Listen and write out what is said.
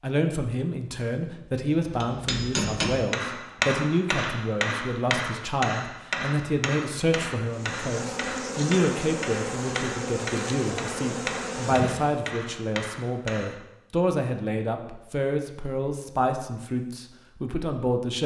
I learned from him, in turn, that he was bound for New South Wales, that he knew Captain Rose, who had lost his child, and that he had made a search for her on the coast. We knew a cape there from which we could get a good view of the sea, and by the side of which lay a small bay. Stores I had laid up, furs, pearls, spice and fruits, we put on board the ship.